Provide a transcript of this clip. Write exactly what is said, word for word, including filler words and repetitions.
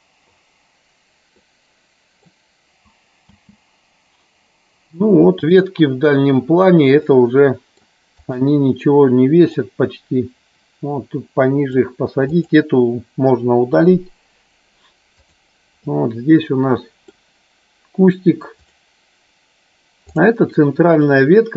Ну вот ветки в дальнем плане, это уже они ничего не весят почти. Вот тут пониже их посадить, эту можно удалить. Вот здесь у нас кустик, а это центральная ветка.